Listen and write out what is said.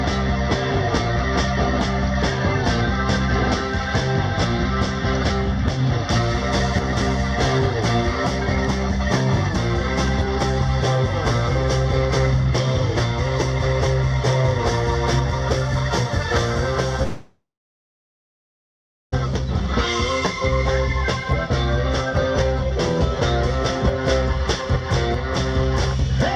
(no speech)